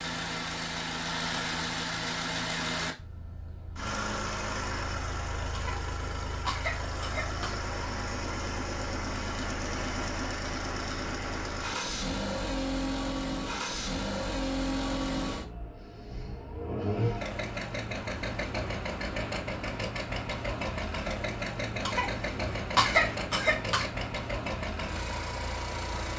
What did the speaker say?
(no speech)